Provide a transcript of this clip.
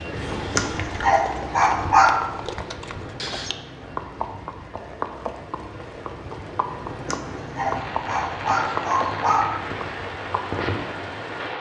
(no speech)